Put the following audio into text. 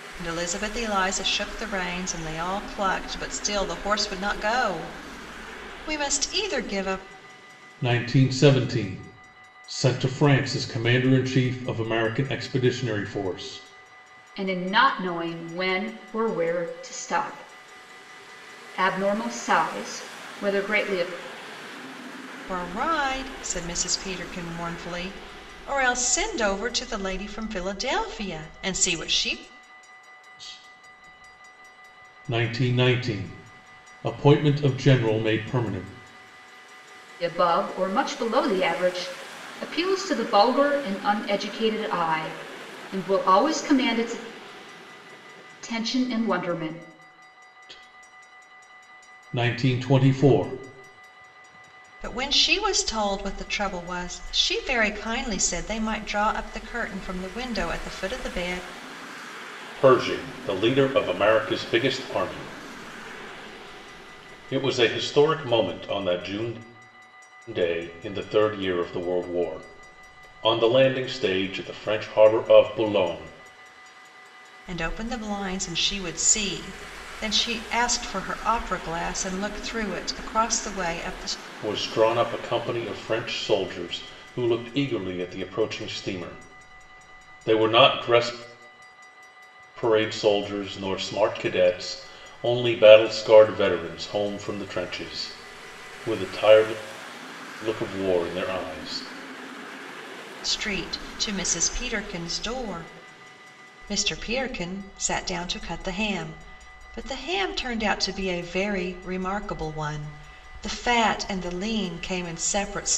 And Elizabeth Eliza shook the reins, and they all clucked, but still the horse would not go. We must either give up. 1917. Sent to France as Commander-in-Chief of American Expeditionary Force. And in not knowing when or where to stop. Abnormal size, whether greatly... For a ride, said Mrs. Peterkin mournfully, or else send over to the lady from Philadelphia and see what she... 1919. Appointment of General made permanent. Above or much below the average, appeals to the vulgar and uneducated eye, and will always command its attention and wonderment. 1924. But when she was told what the trouble was, she very kindly said they might draw up the curtain from the window at the foot of the bed. Pershing, the leader of America's biggest army. It was a historic moment on that June day in the 3rd year of the World War, on the landing stage at the French harbor of Boulogne. And opened the blinds and she would see. Then she asked for her opera glass and looked through it. Across the way up the was drawn up a company of French soldiers who looked eagerly at the approaching steamer. They were not dressed parade soldiers nor smart cadets, only battle-scarred veterans home from the trenches, with a tired look of war in their eyes. Street to Mrs. Peterkin's door. Mr. Peterkin sat down to cut the ham. But the ham turned out to be a very remarkable one. The fat and the lean came in separate